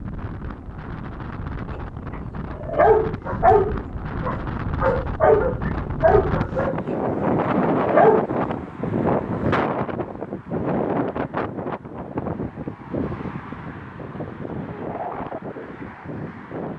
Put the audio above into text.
(no speech)